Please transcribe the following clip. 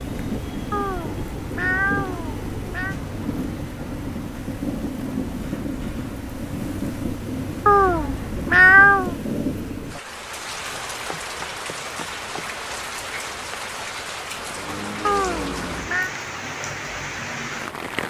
(no speech)